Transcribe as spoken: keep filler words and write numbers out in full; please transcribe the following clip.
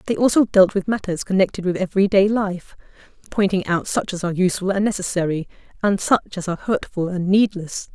They also dealt with matters connected with everyday life, pointing out such as are useful and necessary, and such as are hurtful and needless.